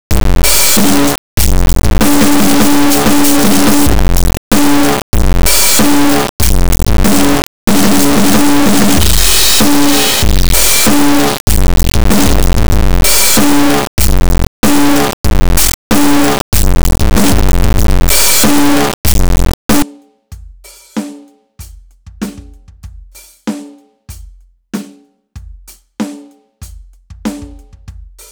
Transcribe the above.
(no speech)